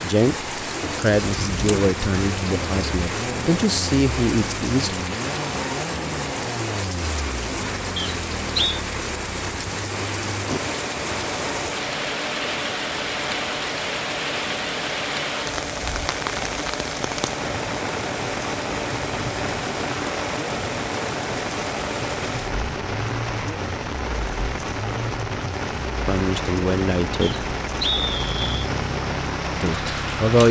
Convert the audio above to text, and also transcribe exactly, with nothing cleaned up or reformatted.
Jen, cried missus Gilroy, turning to the housemaid. "Can't you see who it is?" Furnished and well lighted. Okay. Although